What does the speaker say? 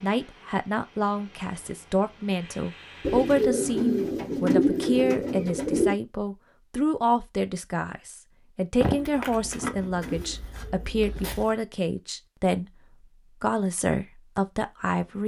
Night had not long cast its dark mantle over the scene when the fakir and his disciple threw off their disguise, and taking their horses and luggage, appeared before the cage. Then Gulizar of the Ivory